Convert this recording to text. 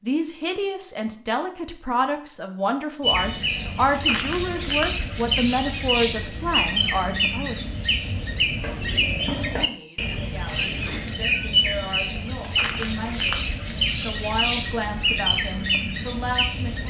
These hideous and delicate products of wonderful art are to jewelers' work what the metaphors of slang are to poetry. There are no in language. The Wild glanced about him. The laugh